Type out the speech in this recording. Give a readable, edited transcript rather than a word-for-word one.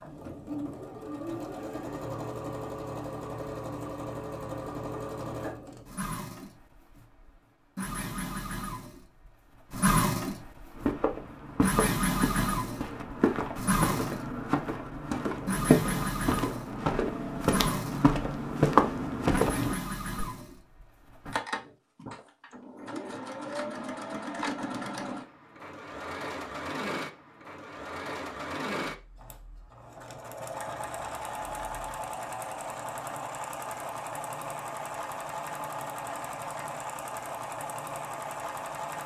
(no speech)